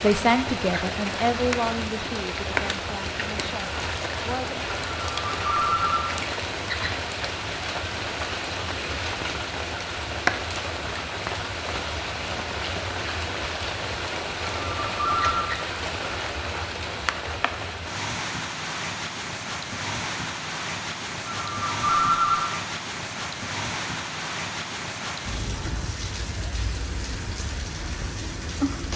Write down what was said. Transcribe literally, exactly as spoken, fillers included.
They sang together, and everyone in the field began clapping and shouting. Well,